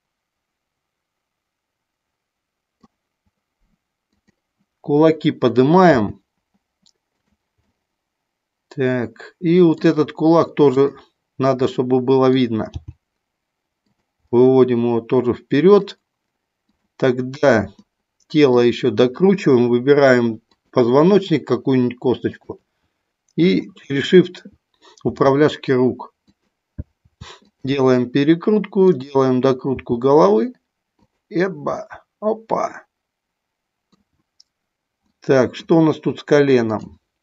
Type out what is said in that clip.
Кулаки поднимаем. Так, и вот этот кулак тоже надо, чтобы было видно. Выводим его тоже вперед. Тогда тело еще докручиваем, выбираем позвоночник, какую-нибудь косточку. И через Shift управляшки рук. Делаем перекрутку, делаем докрутку головы. Эба, опа. Так, что у нас тут с коленом?